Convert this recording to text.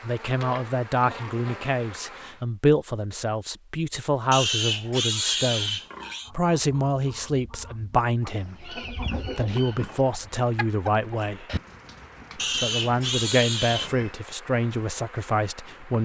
They came out of their dark and gloomy caves and built for themselves beautiful houses of wood and stone. Surprise him while he sleeps and bind him. Then he will be forced to tell you the right way. That the land would again bear fruit if a stranger was sacrificed 1